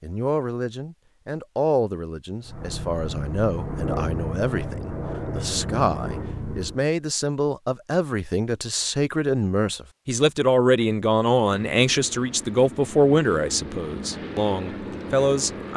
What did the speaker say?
In your religion, and all the religions, as far as I know, and I know everything, the sky is made the symbol of everything that is sacred and merciful. He's left it already and gone on, anxious to reach the Gulf before winter, I suppose. Long. Fellows,